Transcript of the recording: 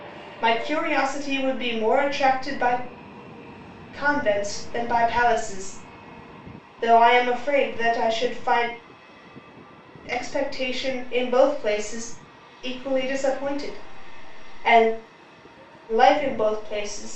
My curiosity would be more attracted by convents than by palaces, though I am afraid that I should find expectation in both places equally disappointed, and life in both places